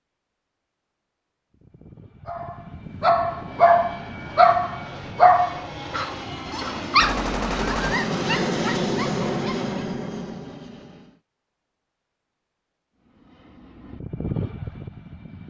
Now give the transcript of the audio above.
(no speech)